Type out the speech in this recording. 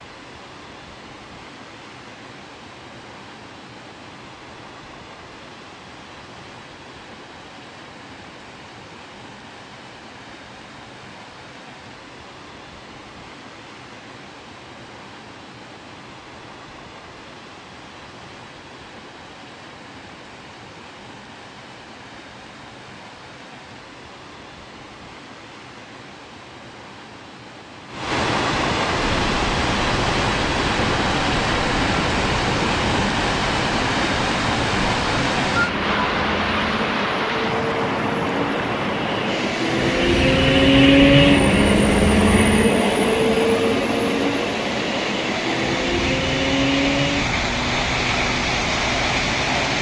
(no speech)